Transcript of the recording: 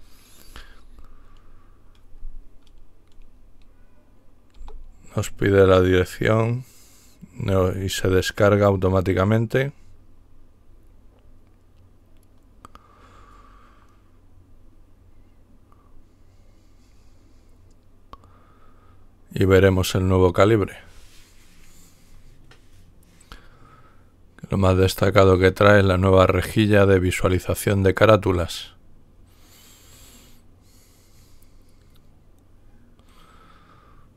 Nos pide la dirección y se descarga automáticamente. Y veremos el nuevo calibre. Lo más destacado que trae es la nueva rejilla de visualización de carátulas.